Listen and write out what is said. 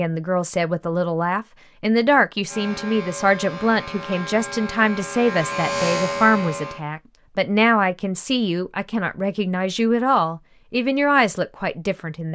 And the girl said with a little laugh, "In the dark, you seemed to me the Sergeant Blunt who came just in time to save us that day the farm was attacked. But now I can see you, I cannot recognize you at all. Even your eyes look quite different in